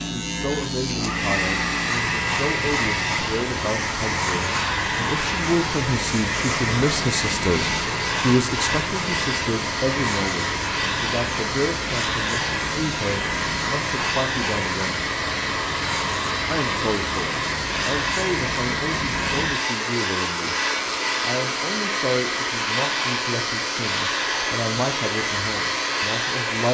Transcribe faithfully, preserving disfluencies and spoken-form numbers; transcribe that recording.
He's so amazingly tired, and it is so odious to brain about the country, and if she ruled from her seat she should miss her sisters. She was expecting her sisters every moment, so that the brave captain must have seen her and must have quietly gone away. "I am sorry, sir. I am sorry that my emotions so disagreeable in me. I am only sorry it was not an intellectual sin, and I might have written home, not as